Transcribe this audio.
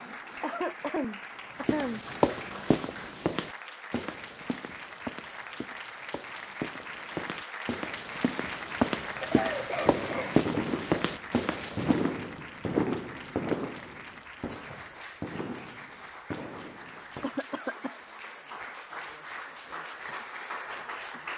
(no speech)